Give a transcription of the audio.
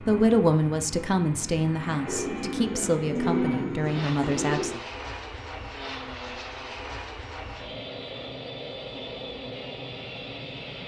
The widow woman was to come and stay in the house to keep Sylvia company during her mother's absence.